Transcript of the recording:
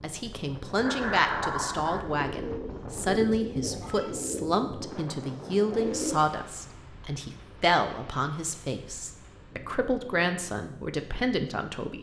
As he came plunging back to the stalled wagon, suddenly his foot slumped into the yielding sawdust, and he fell upon his face. The crippled grandson were dependent on Toby